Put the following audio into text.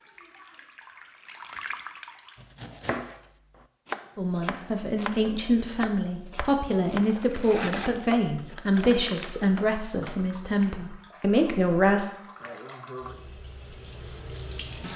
Of an ancient family, popular in his deportment but vain, ambitious and restless in his temper. I make no rest